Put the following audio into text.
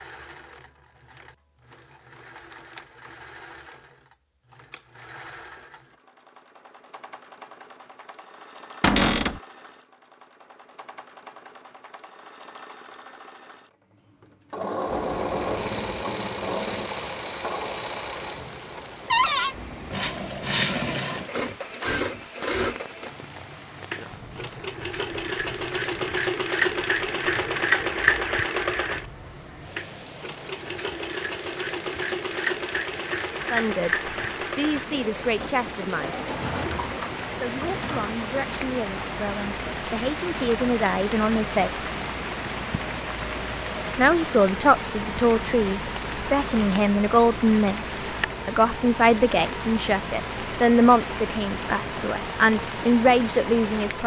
Thundered. Do you see this great chest of mine? So he walked along in the direction of the other dwelling, the hate and tears in his eyes and on his face. Now he saw the tops of the tall trees beckoning him in a golden mist. I got inside the gate and shut it. Then the monster came back to it, and, enraged at losing his